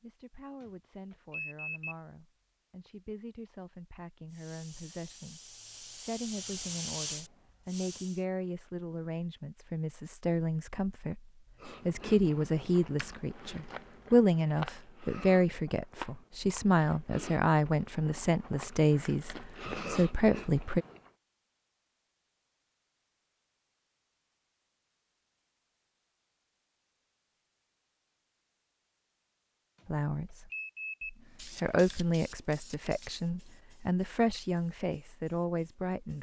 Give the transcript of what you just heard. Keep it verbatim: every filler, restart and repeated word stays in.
Mister Power would send for her on the morrow, and she busied herself in packing her own possessions, setting everything in order, and making various little arrangements for Missus Sterling's comfort, as Kitty was a heedless creature, willing enough, but very forgetful. She smiled as her eye went from the scentless daisies, so perfectly pretty. Flowers, her openly expressed affection, and the fresh young face that always brightened